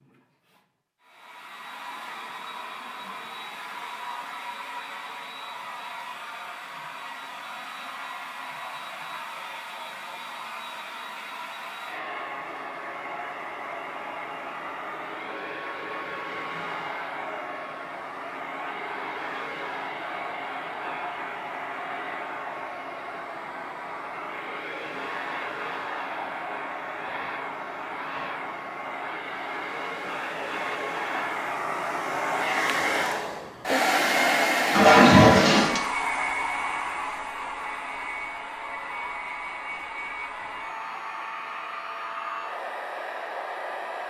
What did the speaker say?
(no speech)